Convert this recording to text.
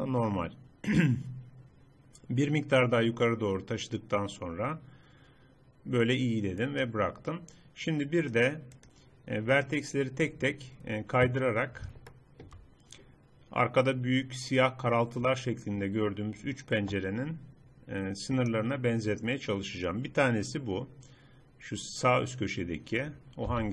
normal. Bir miktar daha yukarı doğru taşıdıktan sonra böyle iyi dedim ve bıraktım. Şimdi bir de vertexleri tek tek kaydırarak arkada büyük siyah karaltılar şeklinde gördüğümüz 3 pencerenin sınırlarına benzetmeye çalışacağım. Bir tanesi bu. Şu sağ üst köşedeki. O hangisi?